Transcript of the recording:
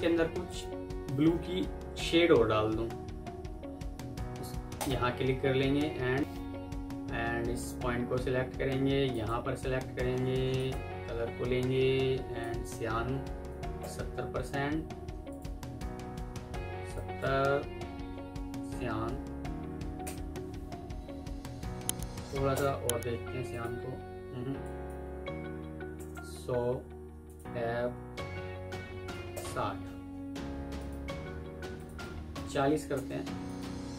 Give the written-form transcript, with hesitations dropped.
के अंदर कुछ ब्लू की शेड और डाल दूं। यहाँ क्लिक कर लेंगे एंड इस पॉइंट को सिलेक्ट करेंगे, यहाँ पर सिलेक्ट करेंगे, कलर को लेंगे एंड सियान 70%, 70 सियान, थोड़ा सा और देखते हैं सियान को, 100 60 40 करते हैं।